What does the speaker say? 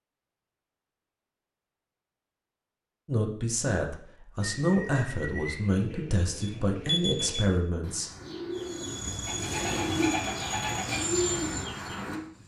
Not be sad, as no effort was made to test it by any experiments.